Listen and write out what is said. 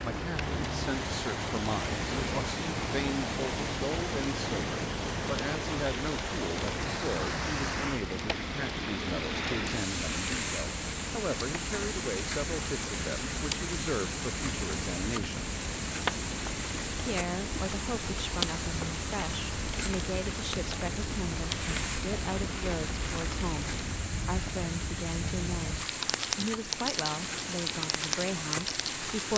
My cat is sent to search for mines across the famed vault of gold and silver, but as he had no tools at his store, he was unable to detach these metals to examine them in detail. However, he carried away several bits of them, which he reserved for future examination. Here, or the hope which sprung up in me afresh, on the day that the ship's wreck of canvas had split out of the roads towards home, our friend began to amend, and he was quite well, though he had gone to the Greyhound, before